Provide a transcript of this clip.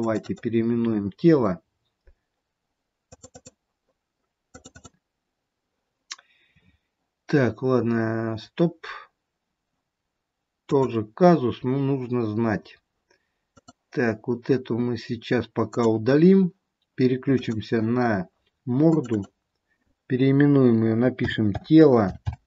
Давайте переименуем тело. Так, ладно, стоп. Тоже казус, но нужно знать. Так, вот эту мы сейчас пока удалим. Переключимся на морду. Переименуем ее, напишем тело.